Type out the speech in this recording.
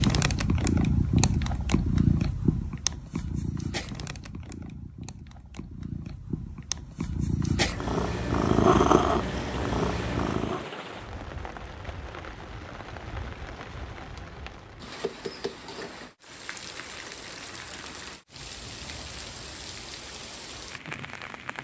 (no speech)